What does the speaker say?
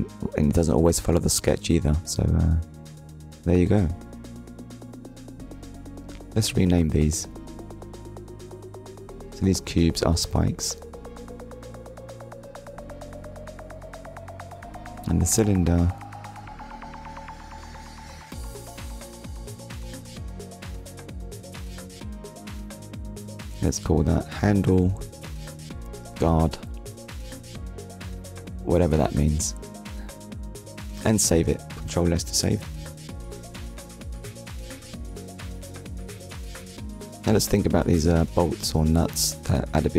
and it doesn't always follow the sketch either. So there you go. Let's rename these. So these cubes are spikes. And the cylinder let's call that handle, guard, whatever that means. And save it. Control S to save. Now let's think about these bolts or nuts that add a bit